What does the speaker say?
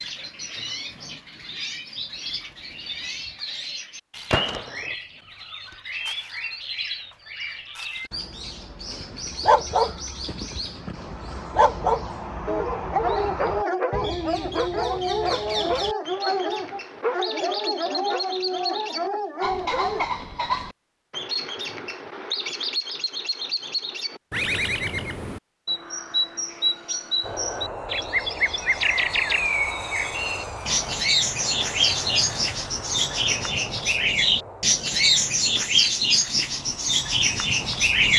(no speech)